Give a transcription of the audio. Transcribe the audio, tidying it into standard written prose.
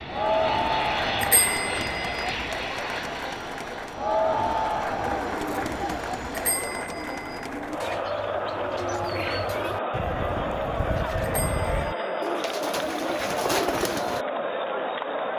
(no speech)